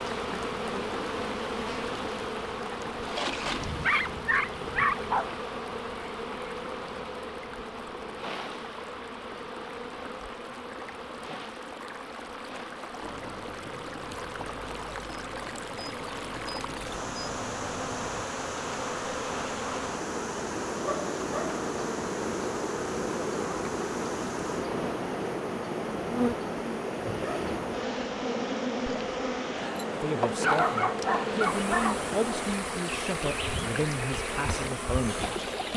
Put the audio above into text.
He had remained modestly in his shut-up within his castle of Hermitage,